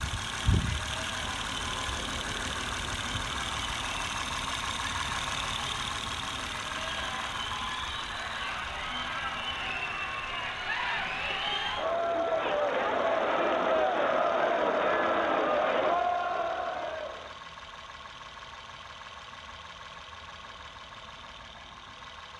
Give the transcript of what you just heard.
(no speech)